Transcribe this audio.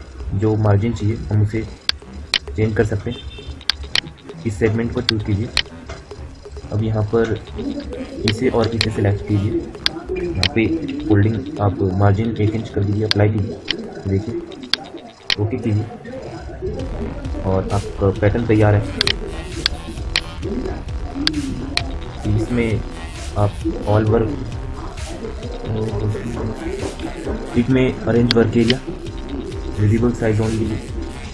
जो मार्जिन चाहिए हम उसे चेंज कर सकते हैं। इस सेगमेंट को चूज कीजिए। अब यहाँ पर इसे और इसे सिलेक्ट कीजिए। यहाँ पे फोल्डिंग आप मार्जिन 1 इंच कर दीजिए, अप्लाई कीजिए, देखिए ओके कीजिए और आपका पैटर्न तैयार है। इसमें आप ऑल वर्क, में arrange work area, visible size only,